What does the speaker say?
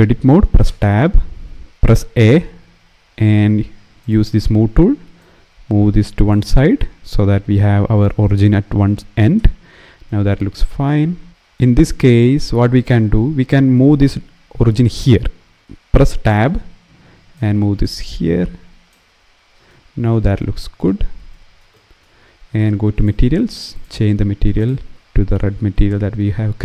edit mode, press tab, press A and use this move tool. Move this to one side so that we have our origin at one end. Now that looks fine. In this case, what we can do, we can move this origin here. Press tab and move this here. Now that looks good. And go to materials, change the material to the red material that we have